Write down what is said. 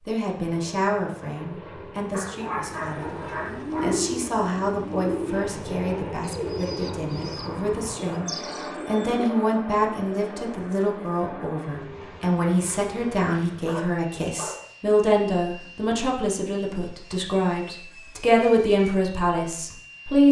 There had been a shower of rain, and the street was flooded. As she saw how the boy first carried the basket lifted in it over the stream, and then he went back and lifted the little girl over, and when he set her down, he gave her a kiss. Mildendo, the metropolis of Lilliput, described, together with the Emperor's palace,